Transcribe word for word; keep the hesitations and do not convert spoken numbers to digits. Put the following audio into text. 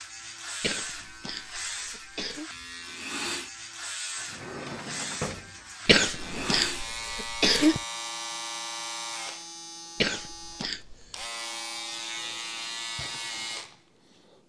(no speech)